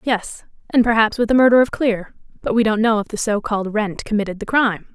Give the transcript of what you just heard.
Yes, and perhaps with the murder of Clear, but we don't know if the so-called Rent committed the crime.